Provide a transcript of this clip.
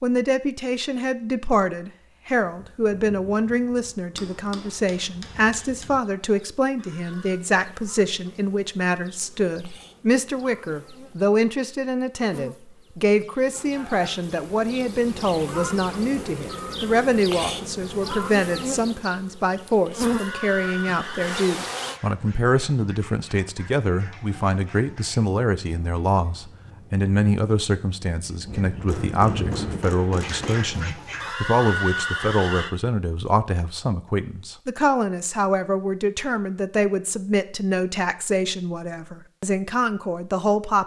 When the deputation had departed, Harold, who had been a wondering listener to the conversation, asked his father to explain to him the exact position in which matters stood. Mr. Wicker, though interested and attentive, gave Chris the impression that what he had been told was not new to him. The revenue officers were prevented sometimes by force from carrying out their duty. On a comparison of the different states together, we find a great dissimilarity in their laws, and in many other circumstances connected with the objects of federal legislation, with all of which the federal representatives ought to have some acquaintance. The colonists, however, were determined that they would submit to no taxation whatever. As in Concord, the whole population